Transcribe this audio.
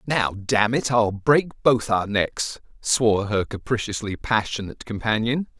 "Now, damn it, I'll break both our necks," swore her capriciously passionate companion.